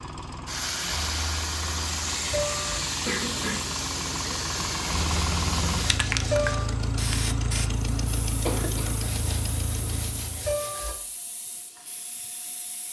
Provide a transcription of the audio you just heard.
(no speech)